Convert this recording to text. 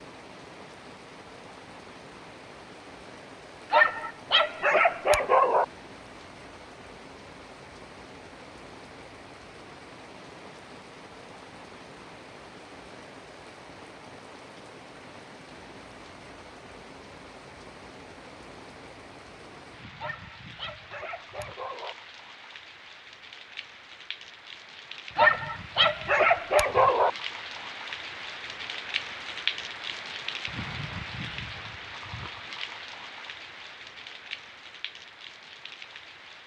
(no speech)